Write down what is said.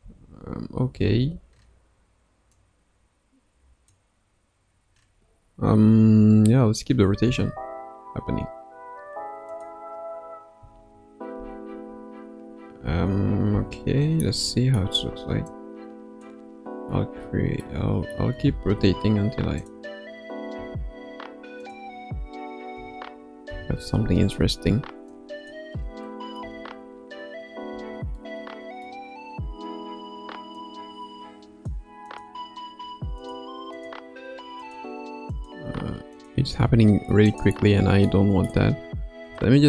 Okay. Yeah, let's keep the rotation happening. Okay, let's see how it looks like. I'll keep rotating until I have something interesting. It's happening really quickly and I don't want that. Let me